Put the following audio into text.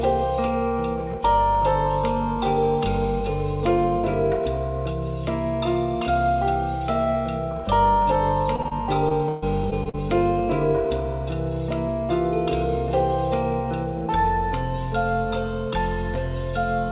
(no speech)